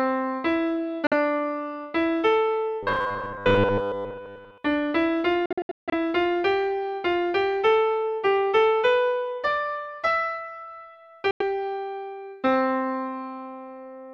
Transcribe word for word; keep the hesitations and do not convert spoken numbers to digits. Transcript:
(no speech)